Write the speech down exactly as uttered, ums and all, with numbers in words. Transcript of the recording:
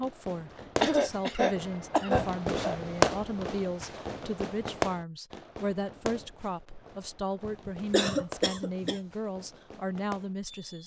hope for is to sell provisions and farm machinery and automobiles to the rich farms where that first crop of stalwart Bohemian and Scandinavian girls are now the mistresses.